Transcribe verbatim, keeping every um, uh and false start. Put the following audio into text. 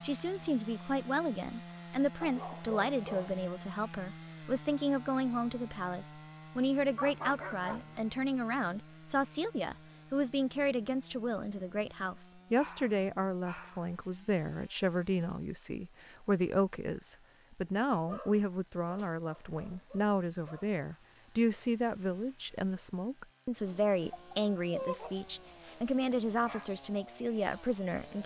She soon seemed to be quite well again, and the prince, delighted to have been able to help her, was thinking of going home to the palace, when he heard a great outcry, and turning around, saw Celia, who was being carried against her will into the great house. Yesterday our left flank was there at Shevardino, you see, where the oak is. But now we have withdrawn our left wing. Now it is over there. Do you see that village and the smoke? The prince was very angry at this speech, and commanded his officers to make Celia a prisoner and